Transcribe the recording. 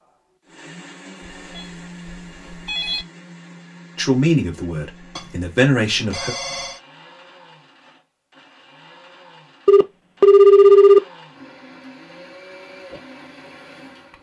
Actual meaning of the word in the veneration of her.